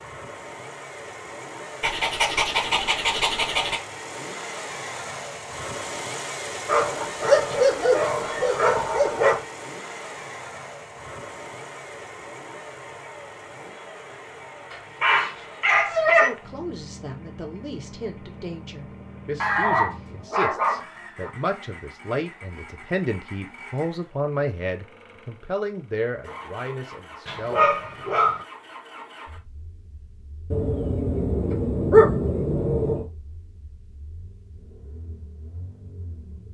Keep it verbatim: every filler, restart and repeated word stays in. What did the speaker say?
Closes them at the least hint of danger. Miss Susan insists that much of this light and its attendant heat falls upon my head, compelling there a dryness of the smell.